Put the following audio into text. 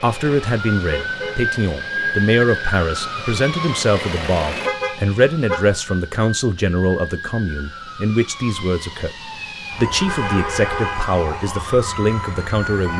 After it had been read, Pétion, the mayor of Paris, presented himself at the bar and read an address from the Council General of the Commune in which these words occur: "The chief of the executive power is the first link of the counter-revolution